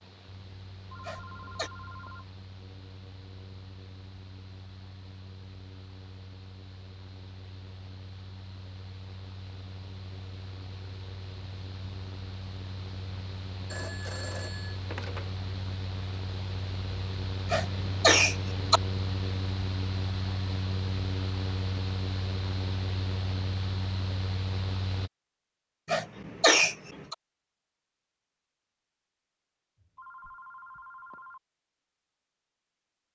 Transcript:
(no speech)